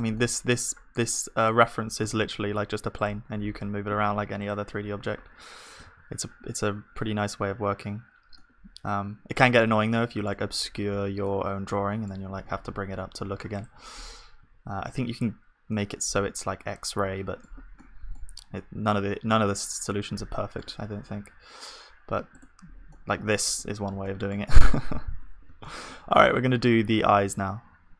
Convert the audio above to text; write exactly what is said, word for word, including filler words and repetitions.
I mean, this this this uh, reference is literally like just a plane, and you can move it around like any other three D object. It's a it's a pretty nice way of working. Um, it can get annoying though if you like obscure your own drawing and then you like have to bring it up to look again. Uh, I think you can make it so it's like X-ray, but it, none of the none of the solutions are perfect, I don't think. But like this is one way of doing it. All right, we're gonna do the eyes now.